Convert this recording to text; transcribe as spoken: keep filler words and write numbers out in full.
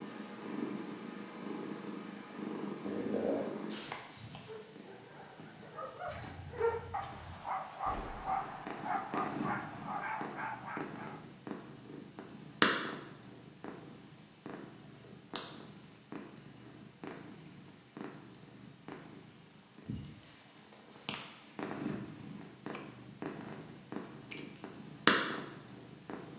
And uh,